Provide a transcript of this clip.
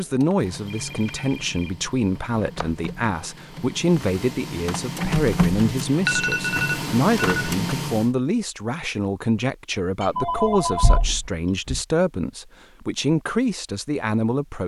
The noise of this contention between Pallet and the ass, which invaded the ears of Peregrine and his mistress. Neither of them could form the least rational conjecture about the cause of such strange disturbance, which increased as the animal approached